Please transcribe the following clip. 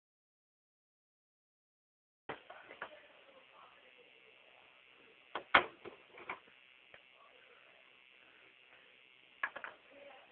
(no speech)